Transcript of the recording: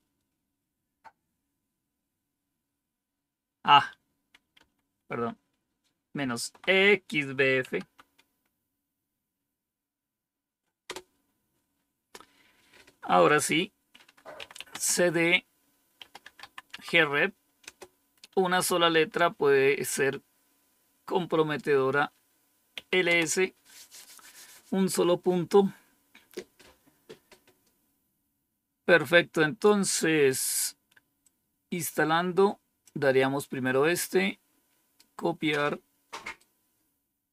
Perdón. Menos XBF. Ahora sí. CD grep. Una sola letra puede ser comprometedora. LS. Un solo punto. Perfecto. Entonces, instalando, daríamos primero este. Copiar.